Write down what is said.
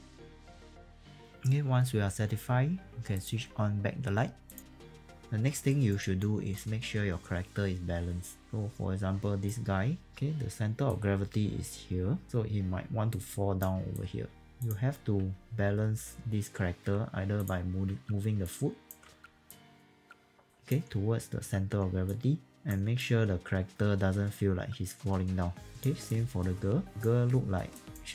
Okay, once we are satisfied, you can switch on back the light. The next thing you should do is make sure your character is balanced. So for example, this guy, okay, the center of gravity is here, so he might want to fall down over here. You have to balance this character either by moving the foot, okay, towards the center of gravity, and make sure the character doesn't feel like he's falling down. Okay, same for the girl. Girl look like